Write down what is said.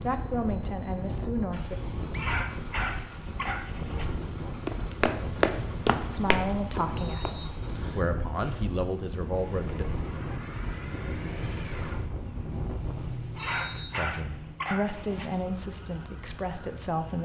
Jack Wilmington and Miss Sue Northwick, smiling and talking at him. Whereupon he leveled his revolver at the A restive and insistent expressed itself in